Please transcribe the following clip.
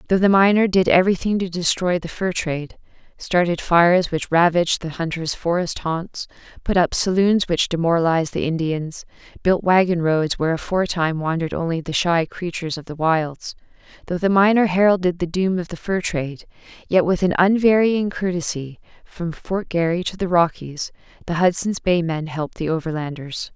Though the miner did everything to destroy the fur trade, started fires which ravaged the hunters' forest haunts, put up saloons which demoralized the Indians, built wagon roads where aforetime wandered only the shy creatures of the wilds. Though the miner heralded the doom of the fur trade, yet with an unvarying courtesy, from Fort Garry to the Rockies, the Hudson's Bay men helped the overlanders.